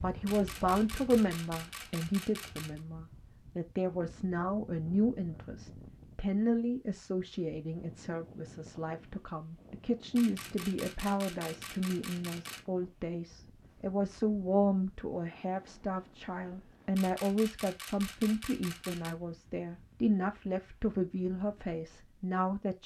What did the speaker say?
But he was bound to remember, and he did remember, that there was now a new interest, tenderly associating itself with his life to come. The kitchen used to be a paradise to me in those old days. It was so warm to a half-starved child, and I always got something to eat when I was there. Enough left to reveal her face, now that